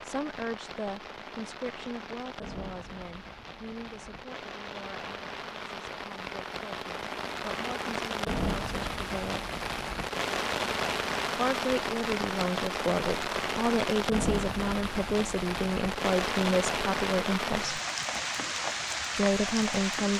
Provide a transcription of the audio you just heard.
Some urged the conscription of wealth as well as men, meaning the support of the war and emphasis upon good culture, but more continuing forces prevailed. 4 great Liberty Loans were floated, all the agencies of modern publicity being employed to enlist popular interest. Grade upon income